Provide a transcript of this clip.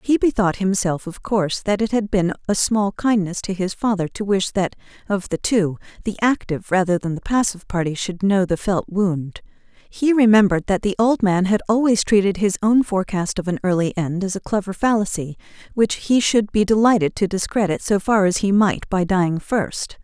He bethought himself, of course, that it had been a small kindness to his father to wish that, of the two, the active rather than the passive party should know the felt wound. He remembered that the old man had always treated his own forecast of an early end as a clever fallacy, which he should be delighted to discredit so far as he might by dying first.